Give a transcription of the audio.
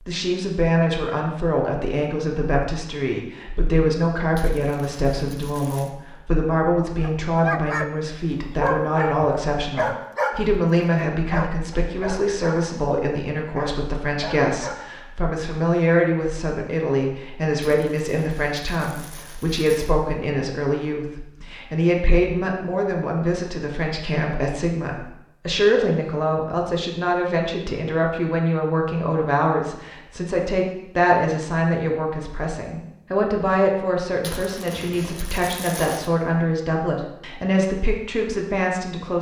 The sheaves of banners were unfurled at the angles of the baptistery, but there was no carpet yet on the steps of the Duomo, for the marble was being trodden by numerous feet that were not at all exceptional. Peter Melema had become conspicuously serviceable in the intercourse with the French guests, from his familiarity with southern Italy and his readiness in the French tongue, which he had spoken in his early youth. And he had paid more than one visit to the French camp at Sigma. "Assuredly, Niccolo, else I should not have ventured to interrupt you when you are working out of hours, since I take that as a sign that your work is pressing. I want to buy it for a certain personage who needs a protection of that sort under his doublet." And as the picked troops advanced into close